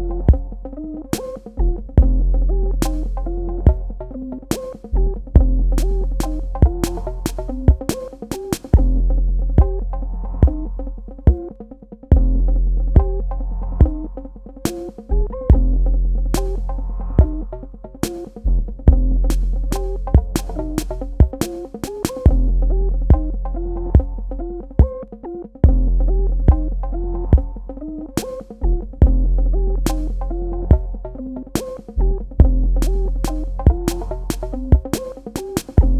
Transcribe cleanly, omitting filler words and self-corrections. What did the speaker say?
(no speech)